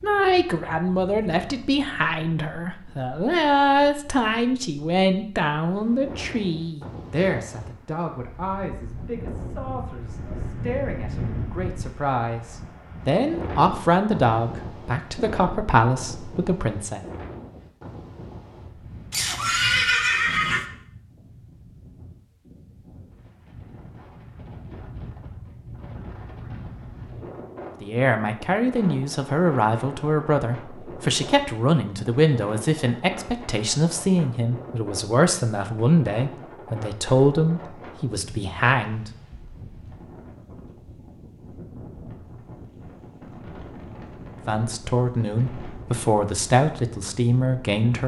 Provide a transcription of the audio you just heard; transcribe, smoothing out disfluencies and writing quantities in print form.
My grandmother left it behind her the last time she went down the tree. There sat the dog with eyes as big as saucers, staring at him in great surprise. Then off ran the dog, back to the Copper Palace with the princess. The air might carry the news of her arrival to her brother, for she kept running to the window as if in expectation of seeing him. But it was worse than that one day, when they told him he was to be hanged. Advanced toward noon, before the stout little steamer gained her